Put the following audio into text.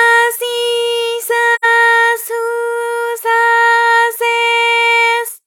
(no speech)